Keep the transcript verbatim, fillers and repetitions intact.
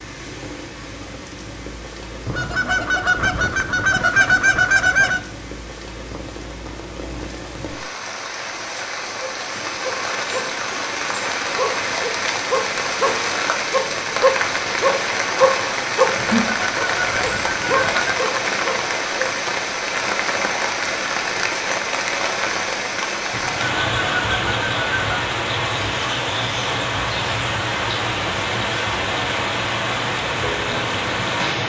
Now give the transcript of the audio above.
(no speech)